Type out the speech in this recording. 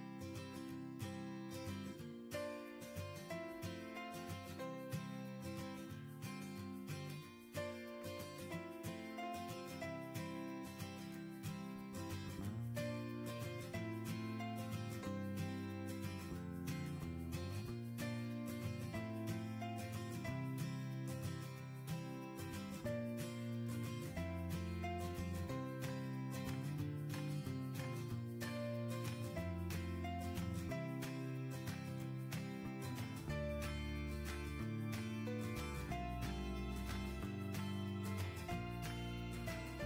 (no speech)